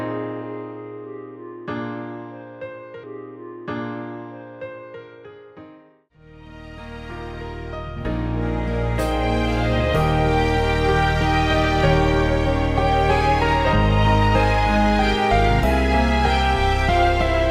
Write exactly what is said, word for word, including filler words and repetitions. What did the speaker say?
(no speech)